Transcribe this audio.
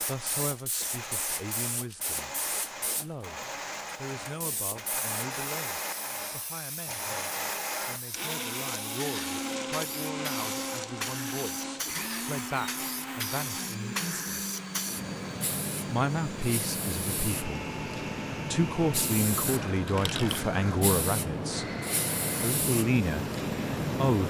Thus, however, speaketh alien wisdom. Lo, there is no above and no below. For higher men, however, when they heard the lion roaring, cried all aloud as with one voice, fled back, and vanished in an instant. My mouthpiece is of the people. Too coarsely and cordially do I talk for Angora rabbits. A little leaner, oh,